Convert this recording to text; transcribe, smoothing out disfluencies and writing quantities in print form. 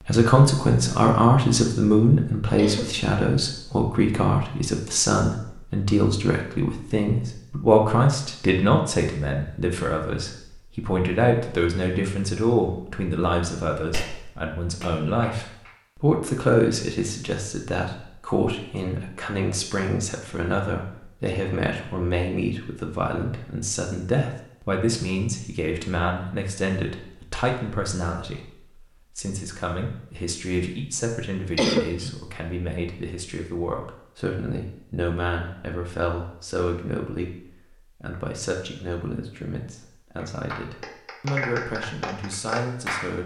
As a consequence, our art is of the moon and plays with shadows, while Greek art is of the sun and deals directly with things. But while Christ did not say to men, live for others, he pointed out that there was no difference at all between the lives of others and one's own life. Towards the close, it is suggested that, caught in a cunning spring set for another, they have met or may meet with a violent and sudden death. By this means, he gave to man and extended a Titan personality. Since his coming, the history of each separate individual is, or can be made, the history of the world. Certainly, no man ever fell so ignobly, and by such ignoble instruments, as I did. I'm under oppression, and whose silence is heard